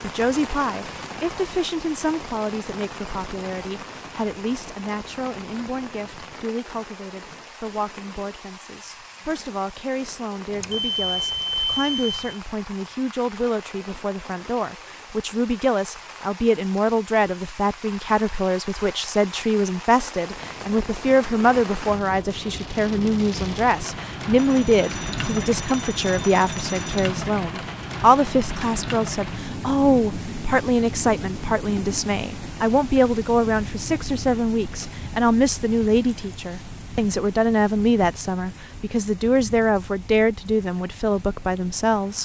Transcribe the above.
Josie Pye, if deficient in some qualities that make for popularity, had at least a natural and inborn gift, duly cultivated, for walking board fences. First of all, Carrie Sloane dared Ruby Gillis to climb to a certain point in the huge old willow tree before the front door, which Ruby Gillis, albeit in mortal dread of the fat green caterpillars with which said tree was infested, and with the fear of her mother before her eyes if she should tear her new muslin dress, nimbly did, to the discomfiture of the aforesaid Carrie Sloane. All the 5th-class girls said, "Oh," partly in excitement, partly in dismay. "I won't be able to go around for 6 or 7 weeks, and I'll miss the new lady teacher." Things that were done in Avonlea that summer, because the doers thereof were dared to do them, would fill a book by themselves.